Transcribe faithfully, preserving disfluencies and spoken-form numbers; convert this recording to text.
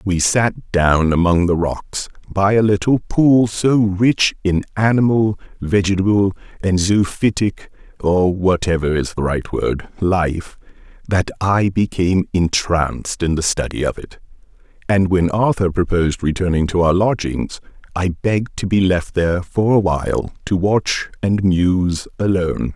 We sat down among the rocks, by a little pool so rich in animal, vegetable, and zoophytic, or whatever is the right word, life, that I became entranced in the study of it. And when Arthur proposed returning to our lodgings, I begged to be left there for a while to watch and muse alone.